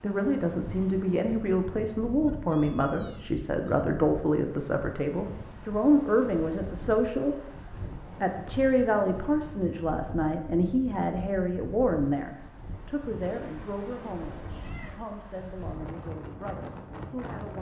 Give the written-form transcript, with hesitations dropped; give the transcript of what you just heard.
"There really doesn't seem to be any real place in the world for me, Mother," she said, rather dolefully, at the supper table. "Jerome Irving was at the social at the Cherry Valley Parsonage last night, and he had Harriet Warren there. Took her there and drove her home, homestead belonging to his older brother, who had a